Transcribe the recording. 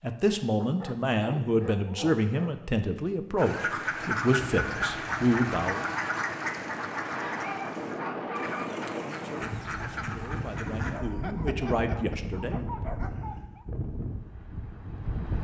At this moment a man who had been observing him attentively approached. It was Phillips, who bowed by the raccoon which arrived yesterday.